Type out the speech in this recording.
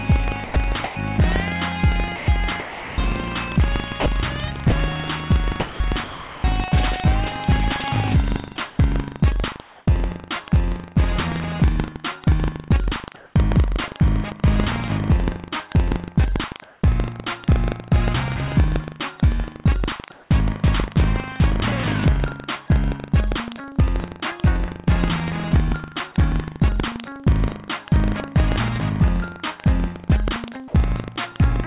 (no speech)